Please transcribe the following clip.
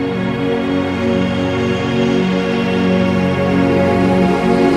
(no speech)